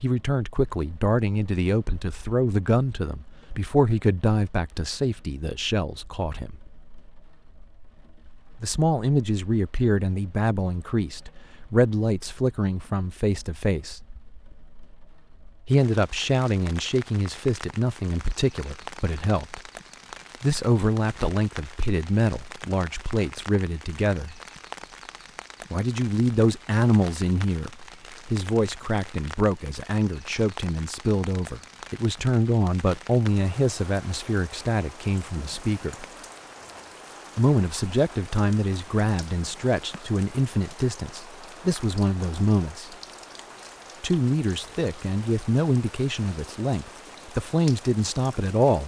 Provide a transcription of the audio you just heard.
He returned quickly, darting into the open to throw the gun to them. Before he could dive back to safety, the shells caught him. The small images reappeared and the babble increased, red lights flickering from face to face. He ended up shouting and shaking his fist at nothing in particular, but it helped. This overlapped a length of pitted metal, large plates riveted together. "Why did you lead those animals in here?" His voice cracked and broke as anger choked him and spilled over. It was turned on, but only a hiss of atmospheric static came from the speaker. A moment of subjective time that is grabbed and stretched to an infinite distance. This was one of those moments. 2 meters thick and with no indication of its length. The flames didn't stop it at all,